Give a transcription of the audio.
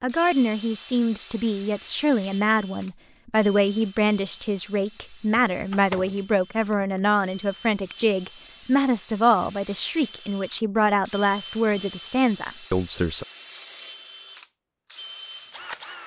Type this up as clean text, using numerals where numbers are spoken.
A gardener he seemed to be, yet surely a mad one, by the way he brandished his rake, madder by the way he broke ever and anon into a frantic jig, maddest of all by the shriek in which he brought out the last words of the stanza. Old Circe.